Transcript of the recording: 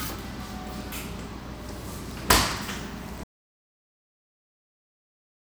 (no speech)